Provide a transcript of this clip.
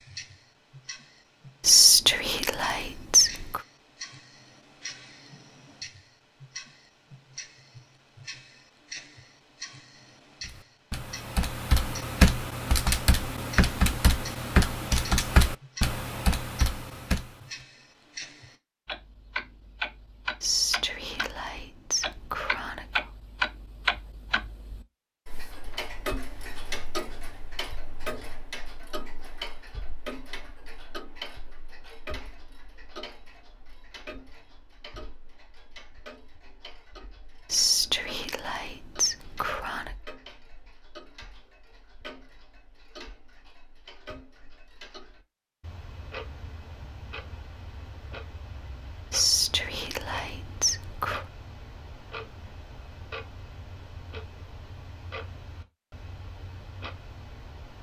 Street lights. Streetlights Chronicle. Streetlights Chronicle. Streetlights